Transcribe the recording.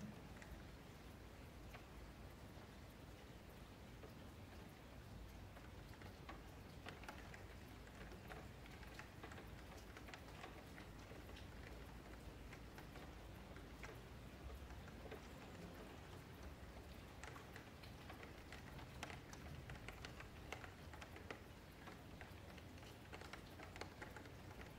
(no speech)